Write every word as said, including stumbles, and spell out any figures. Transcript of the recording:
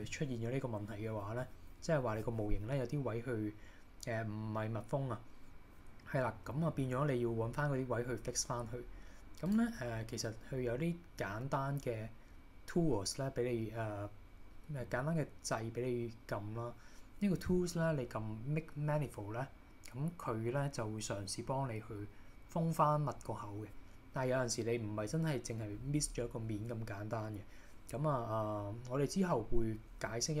出現咗呢個問題嘅話咧，即係話你個模型咧有啲位去誒唔係密封啊，係啦，咁啊變咗你要揾翻嗰啲位去 fix 翻去。咁咧誒其實佢有啲簡單嘅 tools 咧俾你誒誒、呃、簡單嘅掣俾你撳啦。呢個 tools 咧你撳 make manifold 咧，咁佢咧就會嘗試幫你去封翻密個口嘅。但係有陣時你唔係真係淨係 miss 咗個面咁簡單嘅。咁啊啊，我哋之後會解釋